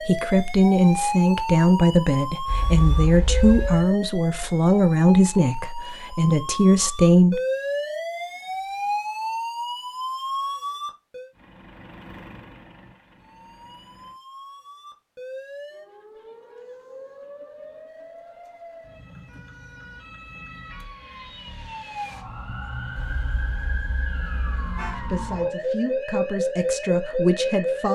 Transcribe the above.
He crept in and sank down by the bed, and there 2 arms were flung around his neck, and a tear-stained besides a few coppers extra which had fallen